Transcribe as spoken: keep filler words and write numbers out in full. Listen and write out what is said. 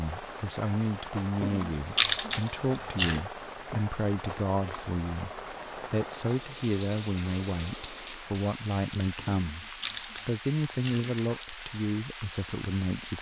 is I need to be near you and talk to you and pray to God for you, that so together we may wait for what light may come. Does anything ever look to you as if it would make you